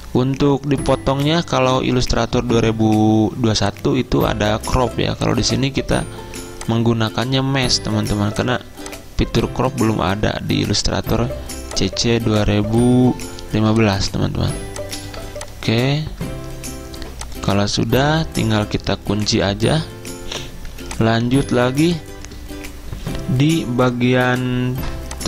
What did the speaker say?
Untuk dipotongnya kalau Illustrator 2021 itu ada crop ya. Kalau di sini kita menggunakannya mesh teman-teman, karena fitur crop belum ada di Illustrator CC 2015 teman-teman. Oke, kalau sudah tinggal kita kunci aja. Lanjut lagi di bagian